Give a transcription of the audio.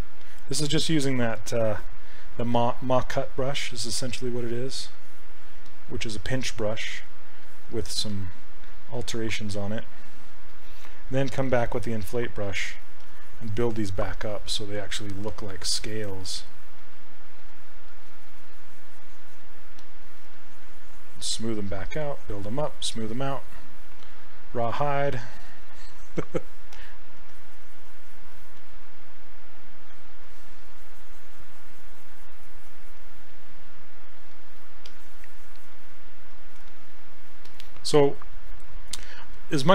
This is just using that the Ma cut brush is essentially what it is, which is a pinch brush with some alterations on it. And then come back with the inflate brush and build these back up so they actually look like scales. Smooth them back out, build them up, smooth them out. Rawhide. So